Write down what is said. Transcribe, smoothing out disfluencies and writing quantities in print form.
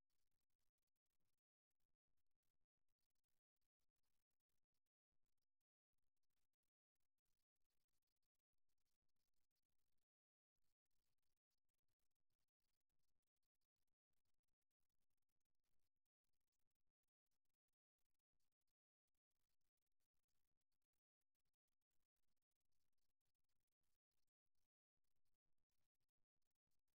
(no speech)